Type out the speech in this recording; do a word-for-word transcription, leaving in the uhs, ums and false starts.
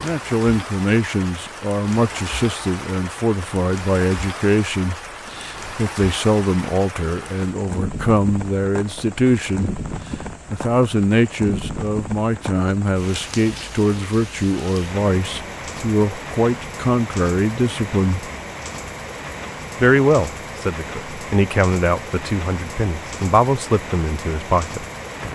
Natural inclinations are much assisted and fortified by education, but they seldom alter and overcome their institution. A thousand natures of my time have escaped towards virtue or vice through a quite contrary discipline. Very well, said the cook, and he counted out the two hundred pennies, and Babo slipped them into his pocket.